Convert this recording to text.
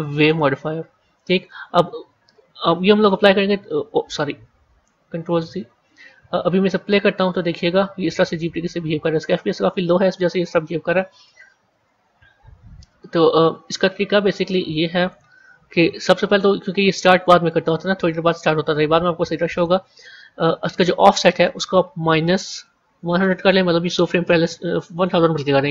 Wave modifier. ठीक, अब ये हम लोग अप्लाई करेंगे, सॉरी कंट्रोल सी, अभी मैं इसे प्ले करता हूँ तो देखिएगा ये इस तरह से जीपीटी से बिहेव कर रहा है। इसका एफपीएस काफी लो है, इस वजह से इस तरह बिहेव कर रहा है। तो इसका तरीका बेसिकली ये है कि सबसे पहले तो क्योंकि ये स्टार्ट बाद में करता होता है ना, थोड़ी देर बाद स्टार्ट होता है, बाद में आपको सही रश होगा। इसका जो ऑफ सेट है उसको आप -100 कर लें, मतलब 100 फ्रेम पहले 1000 बल्कि करें।